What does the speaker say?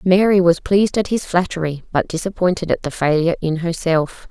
Mary was pleased at his flattery, but disappointed at the failure in herself.